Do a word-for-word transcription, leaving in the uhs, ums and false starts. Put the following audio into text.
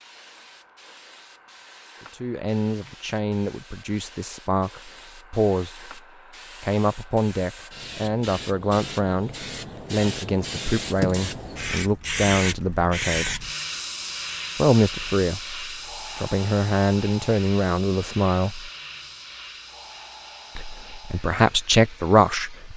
The two ends of the chain that would produce this spark paused, came up upon deck, and, after a glance round, leant against the poop railing and looked down into the barricade. "Well, Mister Frere," dropping her hand and turning round with a smile, "and perhaps check the rush